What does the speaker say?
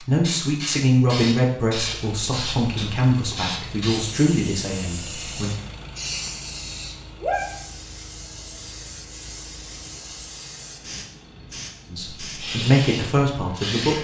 No sweet-singing Robin Redbreast will stop honking canvasback for yours truly this AM. And make it the first part of the book.